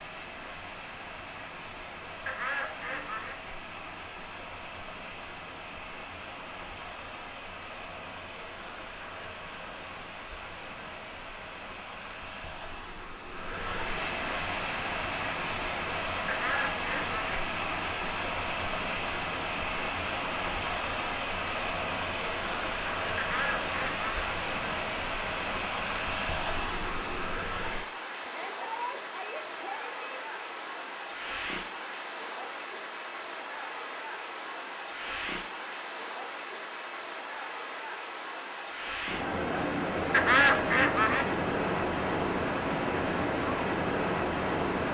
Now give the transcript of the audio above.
(no speech)